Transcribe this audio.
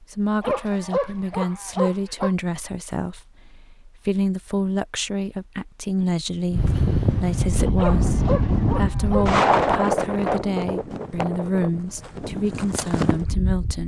So Margaret rose up and began slowly to undress herself, feeling the full luxury of acting leisurely, late as it was. After all, it passed her the day in the rooms to reconcile them to Milton.